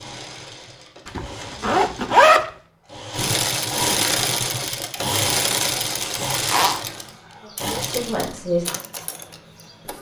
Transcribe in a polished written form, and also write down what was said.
Maxes.